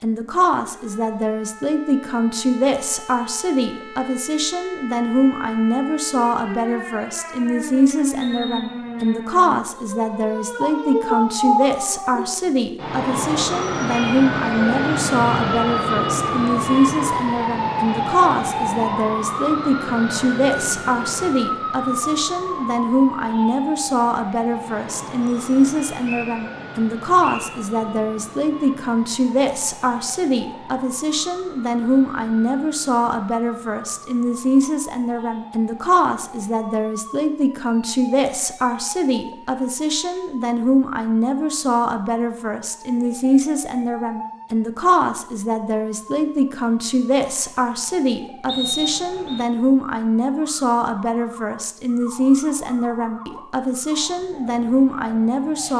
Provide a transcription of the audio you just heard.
And the cause is that there is lately come to this, our city, a physician than whom I never saw a better versed in diseases and their remedies. And the cause is that there is lately come to this, our city, a physician than whom I never saw a better versed in diseases and their remedies. And the cause is that there is lately come to this, our city, a physician than whom I never saw a better versed in diseases and their remedies. And the cause is that there is lately come to this, our city, a physician than whom I never saw a better versed in diseases and their remedies. And the cause is that there is lately come to this, our city, a physician than whom I never saw a better versed in diseases and their remedies. And the cause is that there is lately come to this, our city, a physician than whom I never saw a better versed in diseases and their remedies. A physician than whom I never saw